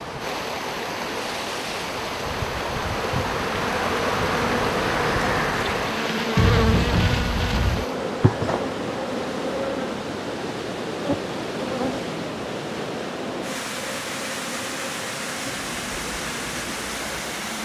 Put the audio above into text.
(no speech)